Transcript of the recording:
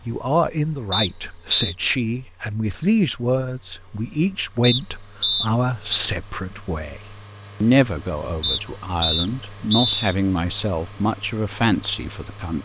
"You are in the right," said she, and with these words we each went our separate way. Never go over to Ireland, not having myself much of a fancy for the country.